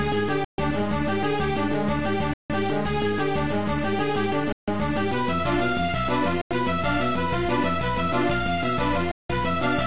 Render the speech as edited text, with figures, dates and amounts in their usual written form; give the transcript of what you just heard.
(no speech)